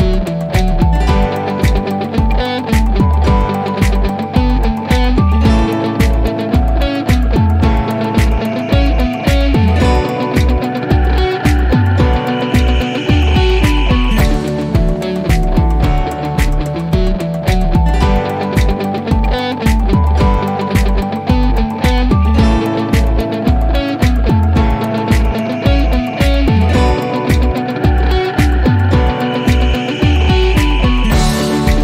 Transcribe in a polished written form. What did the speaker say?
(no speech)